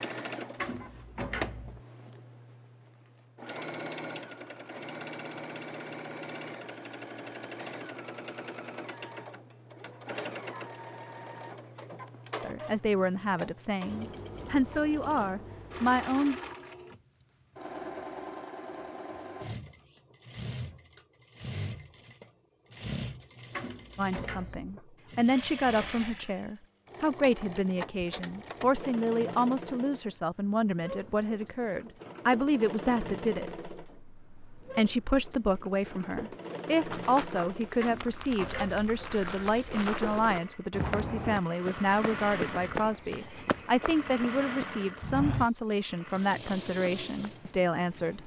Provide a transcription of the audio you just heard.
as they were in the habit of saying. "And so you are, my own..." to something, and then she got up from her chair. How great had been the occasion, forcing Lily almost to lose herself in wonderment at what had occurred. "I believe it was that did it." And she pushed the book away from her. If, also, he could have perceived and understood the light in which an alliance with the De Courcy family was now regarded by Crosbie, I think that he would have received some consolation from that consideration. Dale answered,